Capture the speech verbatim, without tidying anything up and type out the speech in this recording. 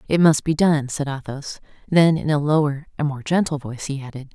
"It must be done," said Athos. Then, in a lower and more gentle voice, he added,